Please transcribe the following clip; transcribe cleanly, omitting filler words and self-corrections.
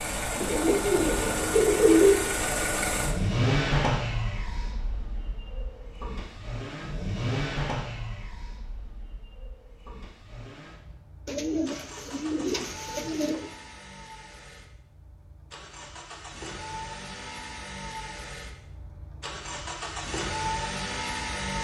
(no speech)